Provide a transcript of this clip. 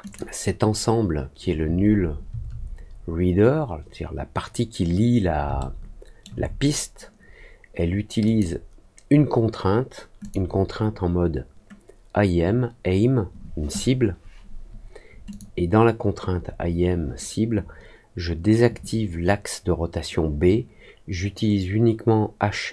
cet ensemble qui est le null reader, c'est-à-dire la partie qui lit la piste, elle utilise une contrainte en mode aim, une cible, et dans la contrainte aim cible, je désactive l'axe de rotation B, j'utilise uniquement